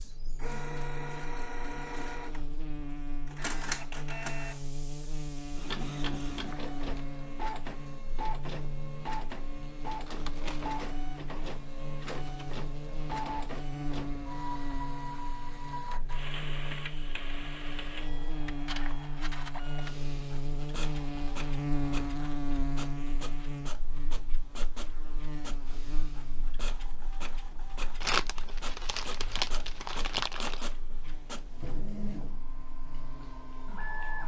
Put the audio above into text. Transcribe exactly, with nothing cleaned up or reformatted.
(no speech)